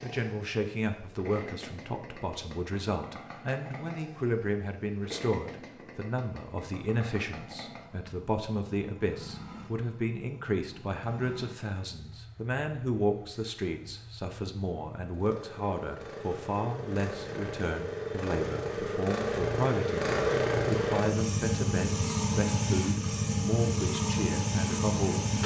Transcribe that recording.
The general shaking up of the workers from top to bottom would result, and when equilibrium had been restored, the number of the inefficients at the bottom of the abyss would have been increased by hundreds of thousands. The man who walks the streets suffers more and works harder for far less return of labour performed for private income would buy them better beds, better food, more good cheer, and above all,